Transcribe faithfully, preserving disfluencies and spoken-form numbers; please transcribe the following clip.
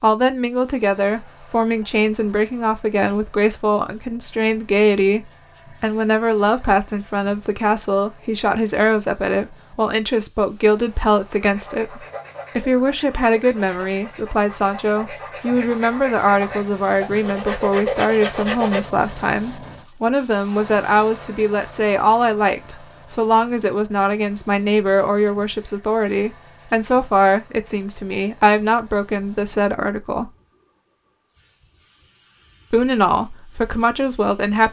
All then mingle together, forming chains and breaking off again with graceful, unconstrained gaiety. And whenever Love passed in front of the castle, he shot his arrows up at it, while Interest spoke gilded pellets against it. "If your worship had a good memory," replied Sancho, "you would remember the articles of our agreement before we started from home this last time. One of them was that I was to be let say all I liked, so long as it was not against my neighbour or your worship's authority, and so far, it seems to me, I have not broken the said article." Boon and all, for Camacho's wealth and happiness